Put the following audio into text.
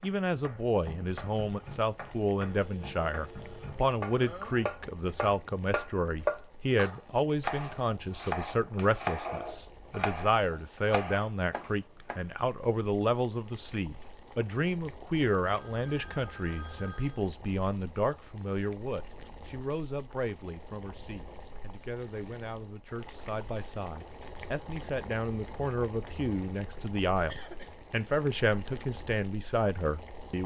even as a boy in his home at South Pool in Devonshire, upon a wooded creek of the Salcombe estuary, he had always been conscious of a certain restlessness, a desire to sail down that creek and out over the levels of the sea, a dream of queer, outlandish countries and peoples beyond the dark, familiar wood. She rose up bravely from her seat, and together they went out of the church side by side. Ethne sat down in the corner of a pew next to the aisle, and Feversham took his stand beside her.